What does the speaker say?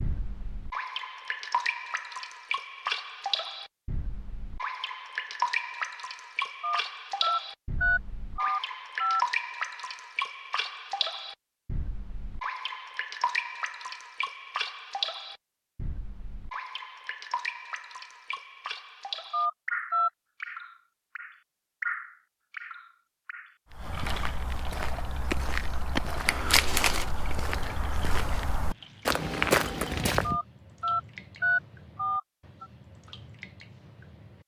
(no speech)